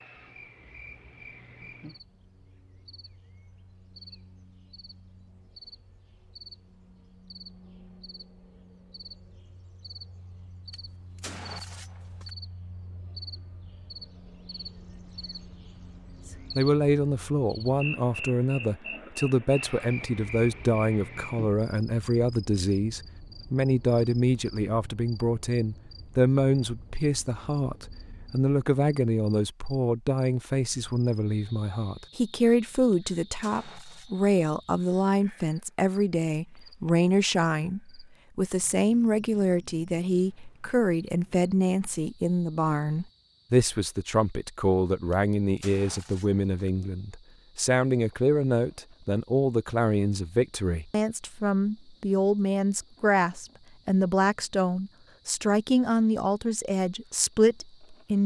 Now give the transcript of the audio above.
They were laid on the floor, one after another, till the beds were emptied of those dying of cholera and every other disease. Many died immediately after being brought in. Their moans would pierce the heart, and the look of agony on those poor, dying faces will never leave my heart. He carried food to the top rail of the line fence every day, rain or shine, with the same regularity that he curried and fed Nancy in the barn. This was the trumpet call that rang in the ears of the women of England, sounding a clearer note than all the clarions of victory. Glanced from the old man's grasp, and the black stone, striking on the altar's edge, split